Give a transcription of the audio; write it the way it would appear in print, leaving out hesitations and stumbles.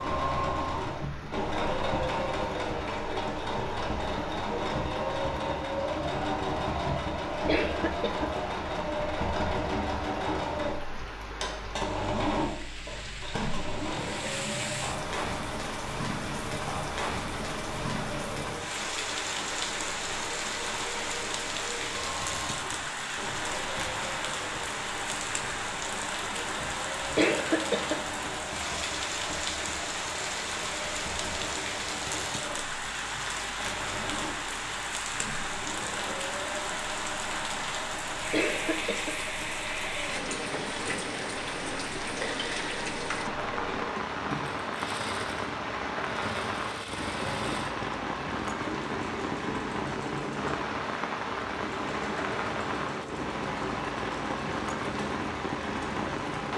(no speech)